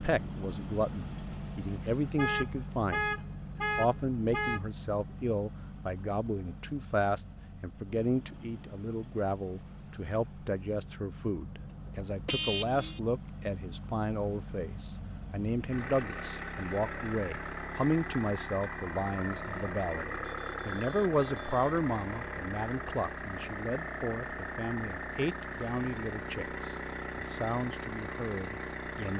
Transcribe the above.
Peck was a glutton, eating everything she could find, often making herself ill by gobbling too fast and forgetting to eat a little gravel to help digest her food. As I took a last look at his fine old face, I named him Douglas and walked away, humming to myself the lines of the ballad: "There never was a prouder mamma than Madam Cluck when she led forth a family of 8 downy little chicks." It sounds to be heard in